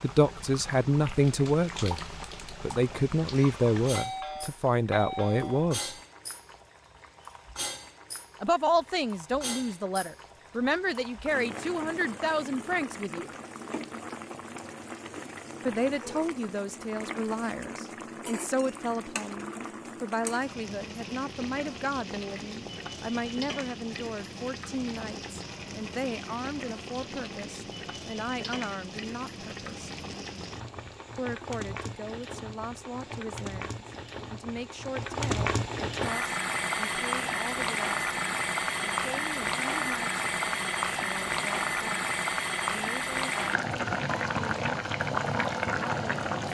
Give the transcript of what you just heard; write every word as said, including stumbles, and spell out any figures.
The doctors had nothing to work with, but they could not leave their work to find out why it was. Above all things, don't lose the letter. Remember that you carry two hundred thousand francs with you. For they that told you those tales were liars, and so it fell upon me. For by likelihood, had not the might of God been with me, I might never have endured fourteen nights, and they armed and afore purpose, and I unarmed and not purpose. Were accorded to go with Sir Launcelot to his lands, and to make short tale, I trust, and prove all the disaster.